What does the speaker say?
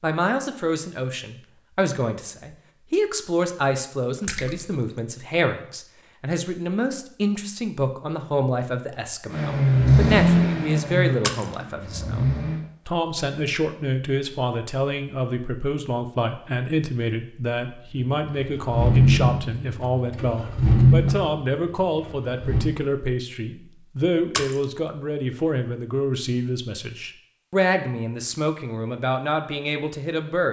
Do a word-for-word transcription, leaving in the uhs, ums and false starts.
By miles of frozen ocean, I was going to say, he explores ice floes and studies the movements of herrings, and has written a most interesting book on the home life of the Eskimo. But naturally, he has very little home life of his own. Tom sent a short note to his father telling of the proposed long flight and intimated that he might make a call in Shopton if all went well. But Tom never called for that particular pastry, though it was gotten ready for him when the girl received his message. Ragged me in the smoking room about not being able to hit a bird